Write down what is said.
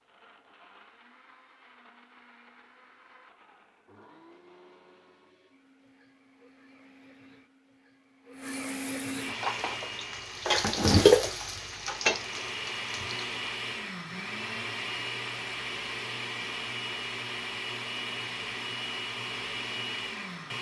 (no speech)